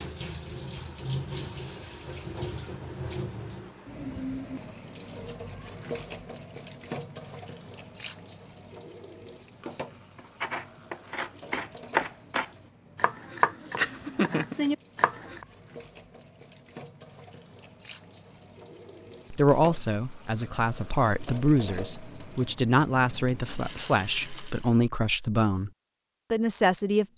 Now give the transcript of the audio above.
There were also, as a class apart, the bruisers, which did not lacerate the flesh, but only crushed the bone. The necessity of